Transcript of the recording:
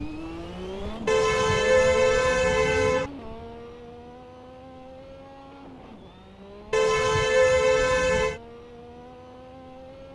(no speech)